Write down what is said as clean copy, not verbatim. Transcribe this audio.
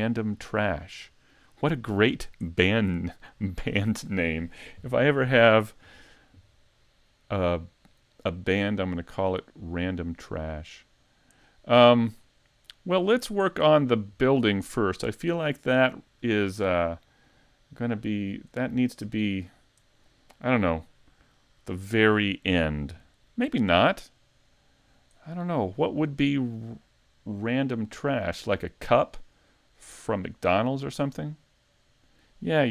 Random Trash. What a great band name. If I ever have a band, I'm going to call it Random Trash. Well, let's work on the building first. I feel like that is going to be, that needs to be, I don't know, the very end. Maybe not. I don't know. What would be random trash? Like a cup from McDonald's or something? Yeah.